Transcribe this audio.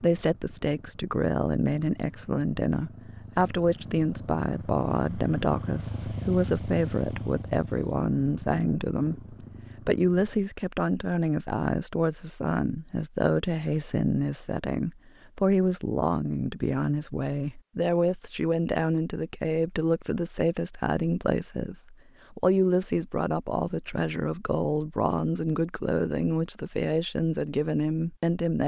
They set the steaks to grill and made an excellent dinner, after which the inspired bard Demodocus, who was a favorite with every one, sang to them. But Ulysses kept on turning his eyes towards the sun, as though to hasten his setting, for he was longing to be on his way. Therewith she went down into the cave to look for the safest hiding places, while Ulysses brought up all the treasure of gold, bronze, and good clothing which the Phaeacians had given him, and him